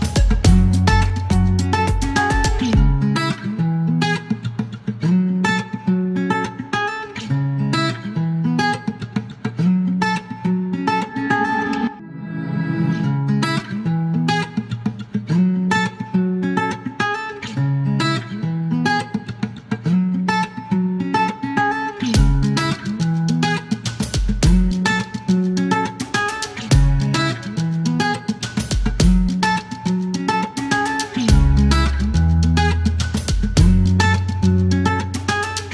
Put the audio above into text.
(no speech)